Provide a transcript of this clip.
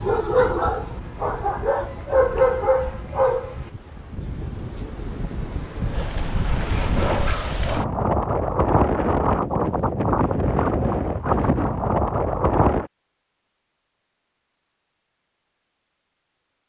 (no speech)